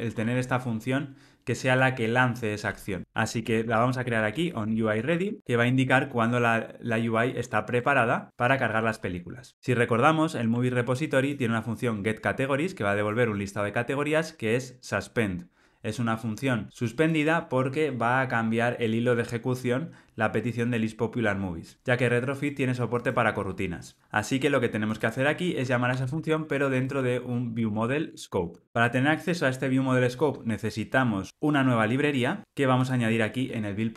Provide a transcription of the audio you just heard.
el tener esta función que sea la que lance esa acción. Así que la vamos a crear aquí, onUIReady, que va a indicar cuando la UI está preparada para cargar las películas. Si recordamos, el Movie Repository tiene una función getCategories que va a devolver un listado de categorías que es suspend. Es una función suspendida porque va a cambiar el hilo de ejecución la petición de List Popular Movies, ya que Retrofit tiene soporte para corrutinas. Así que lo que tenemos que hacer aquí es llamar a esa función, pero dentro de un ViewModel Scope. Para tener acceso a este ViewModel Scope necesitamos una nueva librería que vamos a añadir aquí en el build